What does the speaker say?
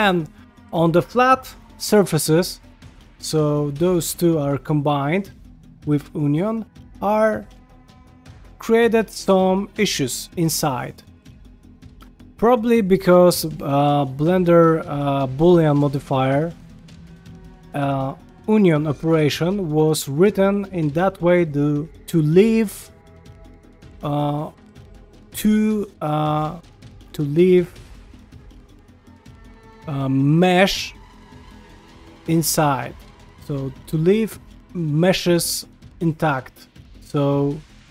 And on the flat surfaces, so those two are combined with Union, are created some issues inside. Probably because Blender Boolean modifier Union operation was written in that way to leave mesh inside, so to leave meshes intact. So